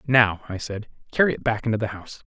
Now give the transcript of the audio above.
"Now," I said, "carry it back into the house."